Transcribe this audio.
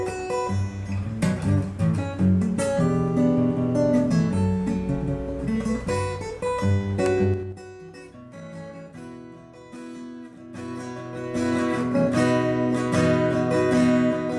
(no speech)